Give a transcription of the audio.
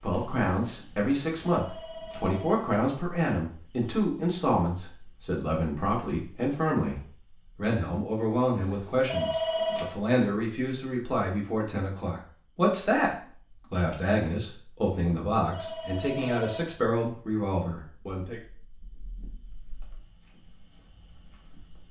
12 crowns every 6 months, 24 crowns per annum, in 2 installments, said Levin promptly and firmly. Rehnhelm overwhelmed him with questions. The philanderer refused to reply before 10 o'clock. "What's that?" laughed Agnes, opening the box and taking out a 6-barreled revolver. "One tick."